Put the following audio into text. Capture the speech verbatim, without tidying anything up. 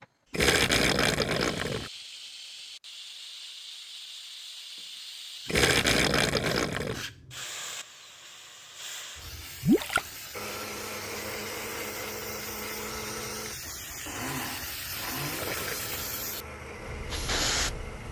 (no speech)